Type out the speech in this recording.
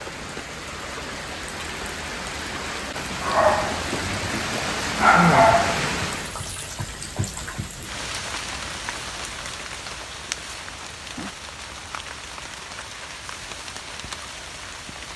(no speech)